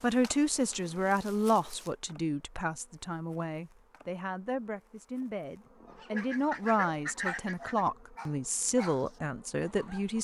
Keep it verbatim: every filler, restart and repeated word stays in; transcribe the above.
But her two sisters were at a loss what to do to pass the time away. They had their breakfast in bed, and did not rise till ten o'clock. The civil answer that Beauty